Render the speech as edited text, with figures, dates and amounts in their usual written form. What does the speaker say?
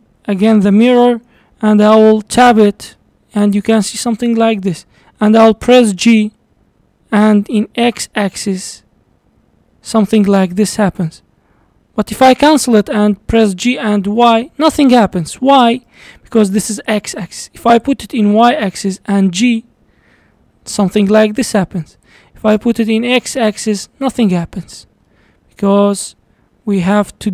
again the mirror, and I will tap it, and you can see something like this, and I'll press G, and in X-axis something like this happens. But if I cancel it and press G and Y, nothing happens. Why? Because this is X-axis. If I put it in Y-axis and G, something like this happens. If I put it in X-axis, nothing happens, because we have to